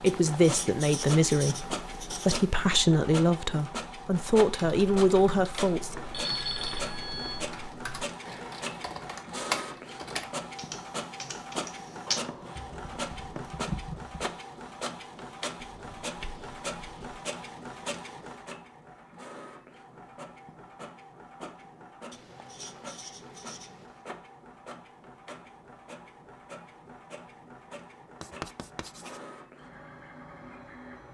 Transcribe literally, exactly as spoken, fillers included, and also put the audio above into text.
It was this that made the misery, that he passionately loved her, and thought her, even with all her faults,